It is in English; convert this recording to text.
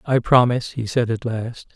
"I promise," he said at last.